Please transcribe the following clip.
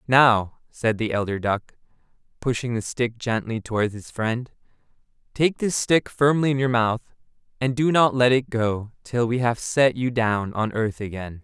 "Now," said the elder duck, pushing the stick gently towards his friend, "take this stick firmly in your mouth, and do not let it go till we have set you down on earth again."